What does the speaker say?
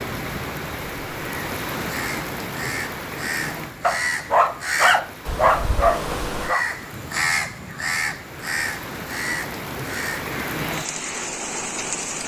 (no speech)